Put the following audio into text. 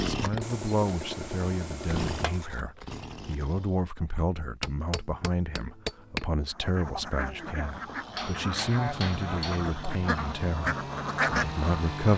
In spite of the blow which the Fairy of the Desert gave her, the Yellow Dwarf compelled her to mount behind him upon his terrible Spanish cane, but she soon fainted away with pain and terror, and did not recover